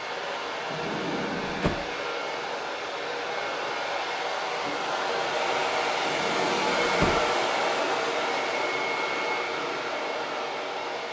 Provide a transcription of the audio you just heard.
(no speech)